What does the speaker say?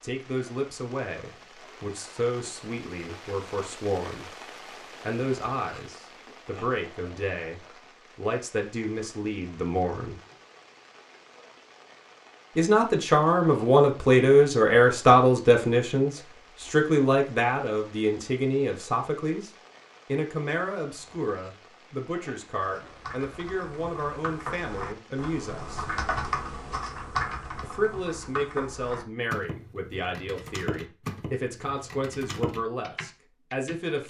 Take those lips away, which so sweetly were forsworn, and those eyes, the break of day, lights that do mislead the morn. Is not the charm of one of Plato's or Aristotle's definitions strictly like that of the Antigone of Sophocles? In a chimera obscura, the butcher's cart and the figure of one of our own family amuse us. The frivolous make themselves merry with the ideal theory, if its consequences were burlesque, as if it